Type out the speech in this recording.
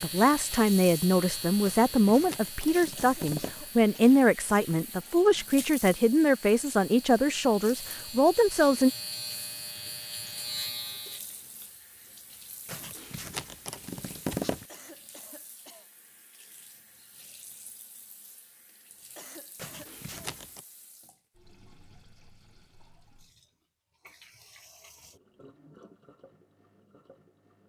The last time they had noticed them was at the moment of Peter's ducking, when, in their excitement, the foolish creatures had hidden their faces on each other's shoulders, rolled themselves in...